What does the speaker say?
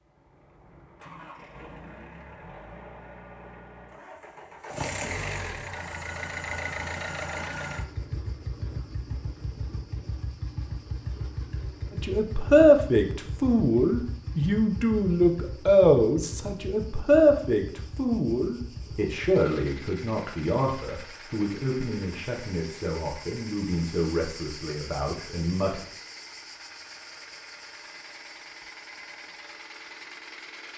Such a perfect fool! You do look, oh, such a perfect fool!" It surely could not be Arthur, who was opening and shutting it so often, moving so restlessly about, and muttering.